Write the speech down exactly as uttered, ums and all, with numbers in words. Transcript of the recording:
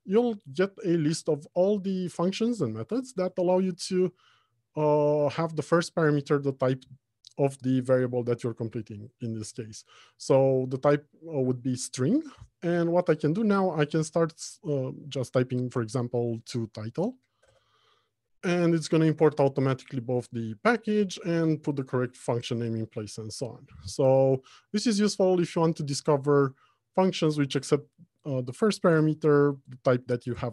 you'll get a list of all the functions and methods that allow you to uh, have the first parameter, the type of the variable that you're completing in this case. So the type uh, would be string. And what I can do now, I can start uh, just typing, for example, to title. And it's going to import automatically both the package and put the correct function name in place and so on. So this is useful if you want to discover functions which accept uh, the first parameter, the type that you have